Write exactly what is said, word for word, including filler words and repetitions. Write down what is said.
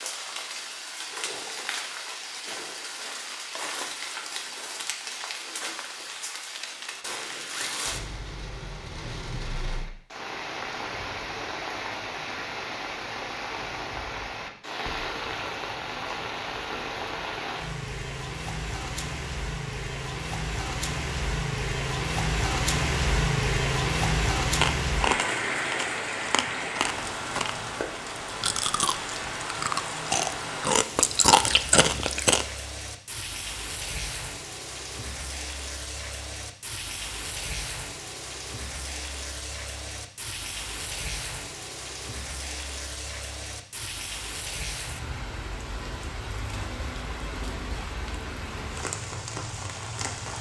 (no speech)